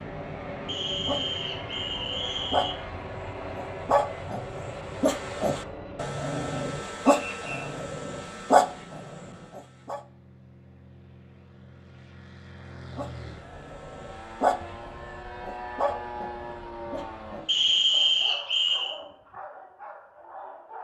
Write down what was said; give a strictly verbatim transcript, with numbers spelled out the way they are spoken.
(no speech)